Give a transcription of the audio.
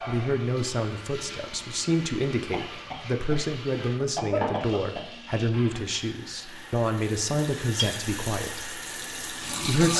We heard no sound of footsteps, which seemed to indicate that the person who had been listening at the door had removed his shoes. John made a sign to Cosette to be quiet. We heard